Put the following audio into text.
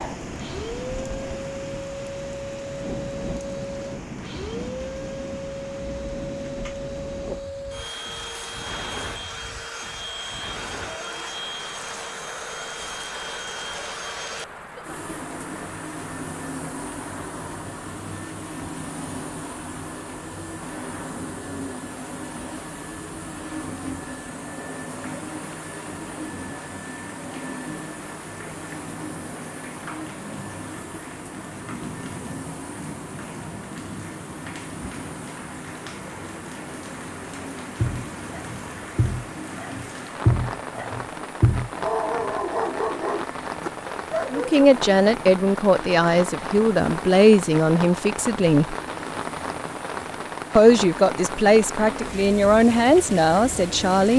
Looking at Janet, Edwin caught the eyes of Hilda blazing on him fixedly. "Suppose you've got this place practically in your own hands now," said Charlie.